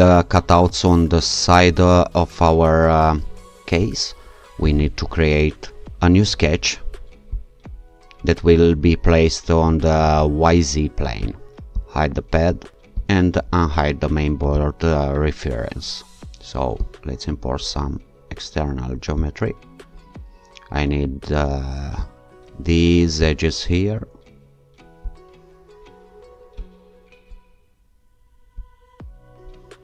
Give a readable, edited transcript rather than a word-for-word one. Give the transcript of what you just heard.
cutouts on the side of our case, we need to create a new sketch that will be placed on the YZ plane. Hide the pad and unhide the mainboard reference. So let's import some external geometry. I need these edges here.